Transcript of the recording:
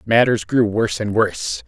Matters grew worse and worse.